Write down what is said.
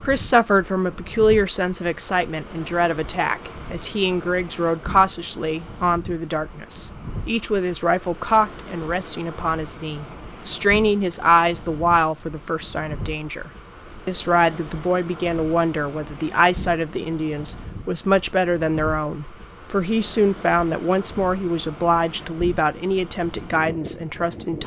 Chris suffered from a peculiar sense of excitement and dread of attack as he and Griggs rode cautiously on through the darkness, each with his rifle cocked and resting upon his knee, straining his eyes the while for the first sign of danger. This ride that the boy began to wonder whether the eyesight of the Indians was much better than their own, for he soon found that once more he was obliged to leave out any attempt at guidance and trust entirely